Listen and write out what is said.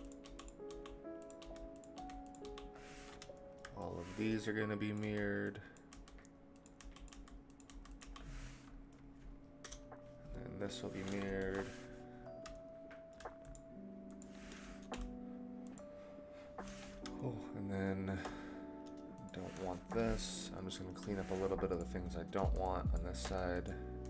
All of these are going to be mirrored. And this will be mirrored. Oh, and then don't want this. I'm just going to clean up a little bit of the things I don't want on this side.